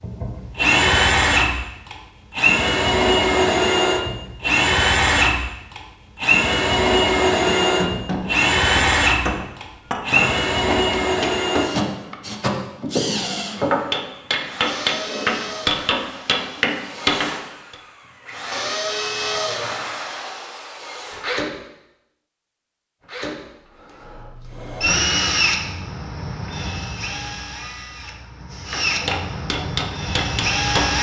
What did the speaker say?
(no speech)